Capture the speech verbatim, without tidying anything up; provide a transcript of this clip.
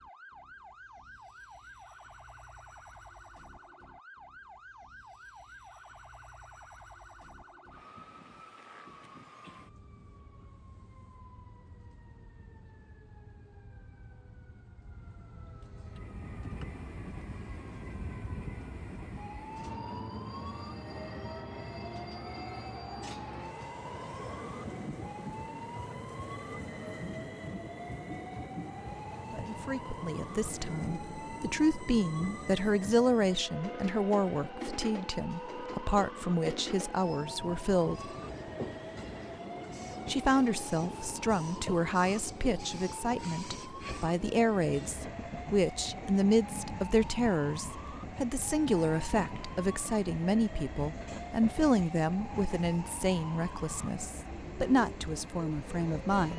Frequently at this time, the truth being that her exhilaration and her war work fatigued him, apart from which his hours were filled. She found herself strung to her highest pitch of excitement by the air raids, which, in the midst of their terrors, had the singular effect of exciting many people and filling them with an insane recklessness, but not to his former frame of mind.